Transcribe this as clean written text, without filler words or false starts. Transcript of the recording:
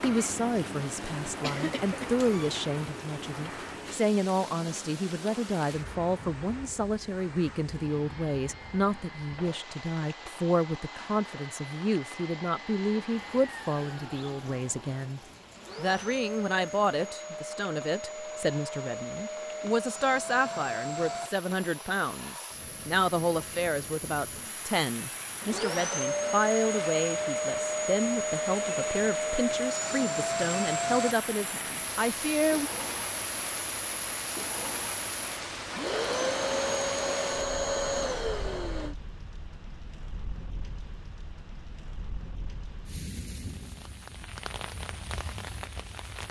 He was sorry for his past life and thoroughly ashamed of much of it, saying in all honesty he would rather die than fall for one solitary week into the old ways. Not that he wished to die, for with the confidence of youth he did not believe he would fall into the old ways again. "That ring, when I bought it, the stone of it," said Mr. Redmain, "was a star sapphire and worth 700 pounds. Now the whole affair is worth about 10. Mr. Redmain filed away heedless. Then, with the help of a pair of pincers, freed the stone and held it up in his hand. "I fear..."